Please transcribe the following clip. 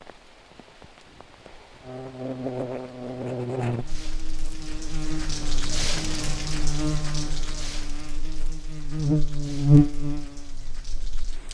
(no speech)